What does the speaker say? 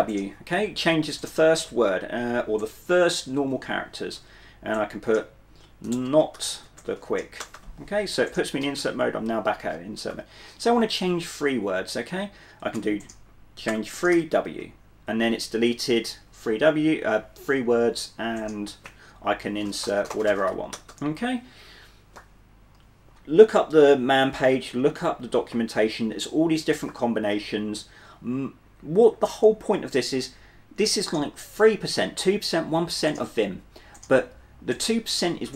W, okay, changes the first word or the first normal characters, and I can put not the quick. Okay, so it puts me in insert mode. I'm now back out of insert mode. So I want to change 3 words, okay? I can do change 3W, and then it's deleted 3 words, and I can insert whatever I want. Okay, look up the man page, look up the documentation. There's all these different combinations. What the whole point of this is like 3%, 2%, 1% of Vim, but the 2% is